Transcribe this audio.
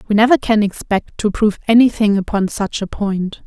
We never can expect to prove anything upon such a point.